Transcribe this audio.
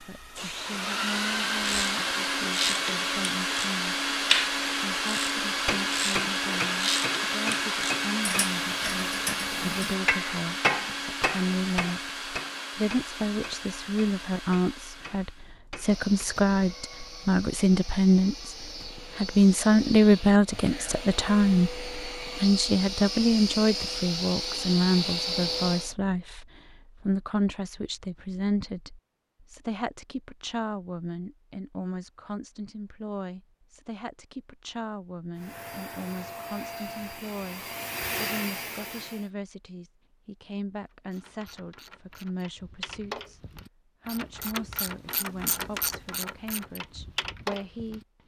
But I feel that no matter how long it will be before the fighting starts, my heart will start slowing down. I don't think it's any harm that takes a little bit of her that can remain. The limits by which this rule of her aunt's had circumscribed Margaret's independence had been silently rebelled against at the time, and she had doubly enjoyed the free walks and rambles of her forest life, from the contrast which they presented. So they had to keep a charwoman in almost constant employ. Within the Scottish universities, he came back unsettled for commercial pursuits. How much more so if he went to Oxford or Cambridge, where he,